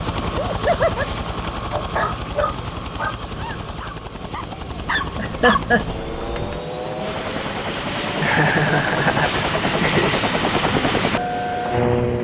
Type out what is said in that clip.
(no speech)